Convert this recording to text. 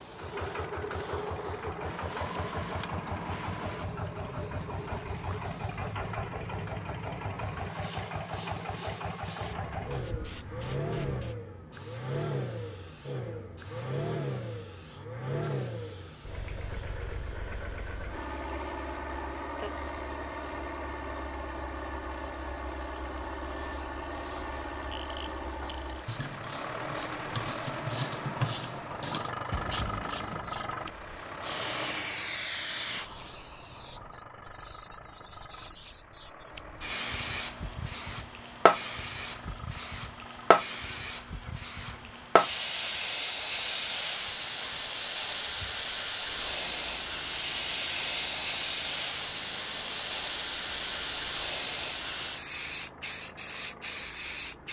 (no speech)